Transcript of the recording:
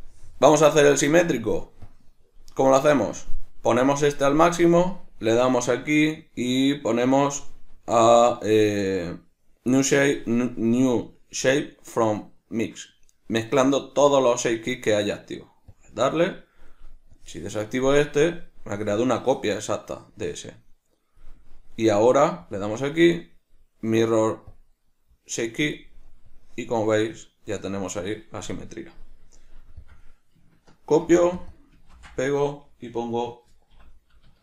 Vamos a hacer el simétrico. ¿Cómo lo hacemos? Ponemos este al máximo, le damos aquí y ponemos a new shape from mix, mezclando todos los shape keys que haya activos. Darle, si desactivo este, me ha creado una copia exacta de ese. Y ahora le damos aquí, mirror shape key, y como veis ya tenemos ahí la simetría. Copio, pego y pongo